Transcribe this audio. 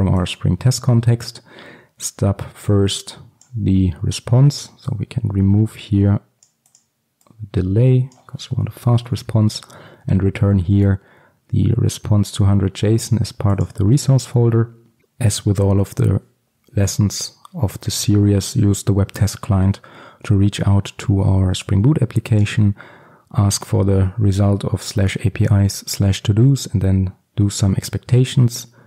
from our Spring test context. Stub first the response, so we can remove here delay because we want a fast response, and return here the response 200 JSON as part of the resource folder. As with all of the lessons of the series, use the web test client to reach out to our Spring Boot application, ask for the result of /apis/todos, and then do some expectations.